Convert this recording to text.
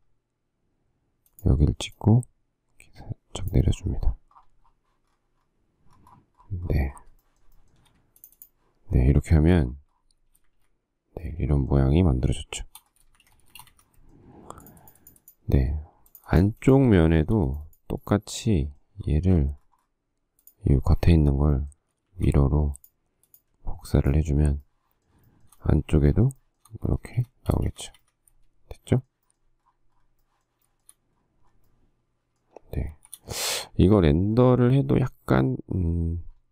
여기를 찍고 이렇게 살짝 내려줍니다. 네, 이렇게 하면 이런 모양이 만들어졌죠. 안쪽 면에도 똑같이 얘를 이 겉에 있는 걸 미러로 복사를 해주면 안쪽에도 이렇게 나오겠죠. 됐죠? 이거 렌더를 해도 약간